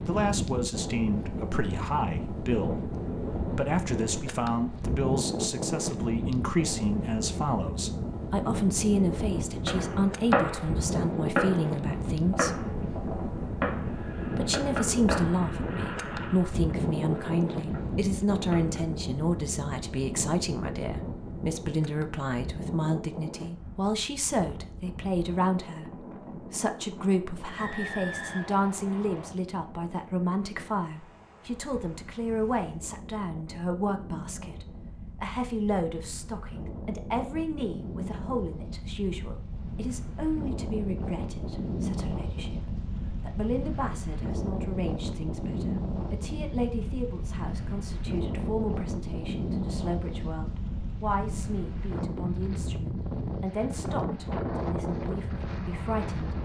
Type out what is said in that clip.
The last was esteemed a pretty high bill, but after this we found the bills successively increasing as follows. I often see in her face that she's unable to understand my feeling about things. But she never seems to laugh at me, nor think of me unkindly. It is not our intention or desire to be exciting, my dear, Miss Belinda replied with mild dignity. While she sewed, they played around her. Such a group of happy faces and dancing limbs lit up by that romantic fire. She told them to clear away and sat down into her work basket, a heavy load of stocking, and every knee with a hole in it as usual. It is only to be regretted, said her ladyship, that Belinda Bassett has not arranged things better. A tea at Lady Theobald's house constituted a formal presentation to the Slowbridge world. Wise Smee beat upon the instrument, and then stopped to listen briefly, be frightened,